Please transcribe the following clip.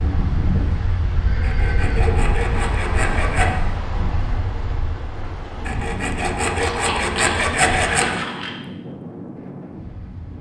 (no speech)